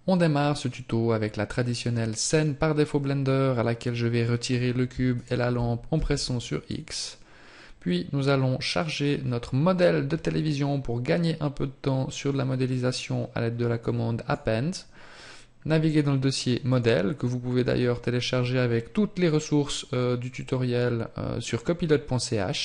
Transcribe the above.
On démarre ce tuto avec la traditionnelle scène par défaut Blender à laquelle je vais retirer le cube et la lampe en pressant sur X. Puis nous allons charger notre modèle de télévision pour gagner un peu de temps sur de la modélisation à l'aide de la commande Append. Naviguer dans le dossier modèle que vous pouvez d'ailleurs télécharger avec toutes les ressources du tutoriel sur copilot.ch.